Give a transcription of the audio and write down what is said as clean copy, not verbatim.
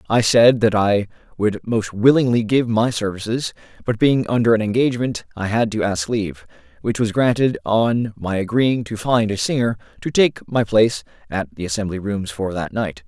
I said that I would most willingly give my services, but being under an engagement, I had to ask leave, which was granted on my agreeing to find a singer to take my place at the assembly rooms for that night.